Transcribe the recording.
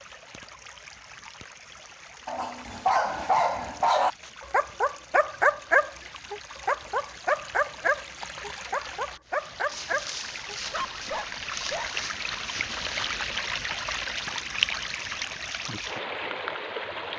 (no speech)